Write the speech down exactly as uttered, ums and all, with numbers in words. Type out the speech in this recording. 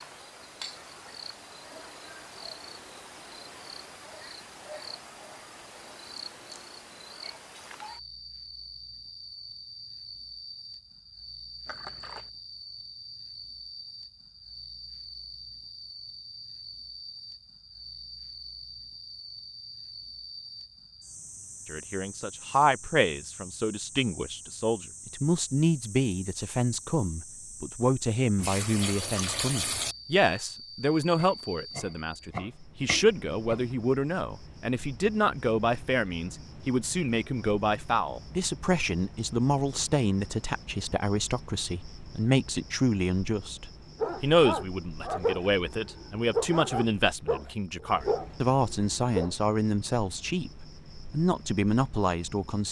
At hearing such high praise from so distinguished a soldier. It must needs be that offence come, but woe to him by whom the offence cometh. Yes, there was no help for it, said the Master Thief. He should go whether he would or no, and if he did not go by fair means, he would soon make him go by foul. This oppression is the moral stain that attaches to aristocracy, and makes it truly unjust. He knows we wouldn't let him get away with it, and we have too much of an investment in King Jakarta. Of art and science are in themselves cheap, and not to be monopolized or consumed.